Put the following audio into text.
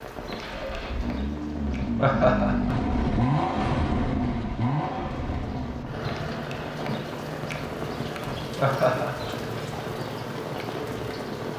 (no speech)